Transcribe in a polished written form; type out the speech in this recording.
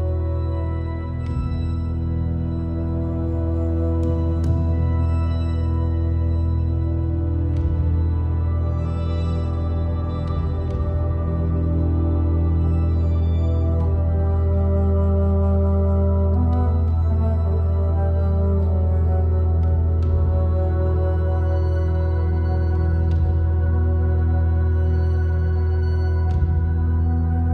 (no speech)